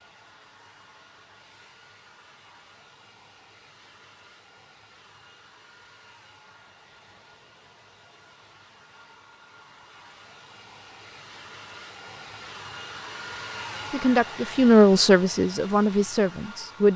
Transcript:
to conduct the funeral services of one of his servants, who had